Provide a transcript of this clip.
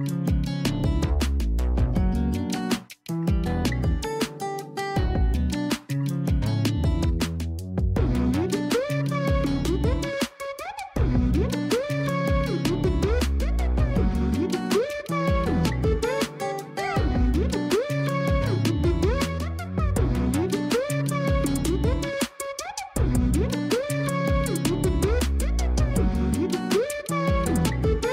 (no speech)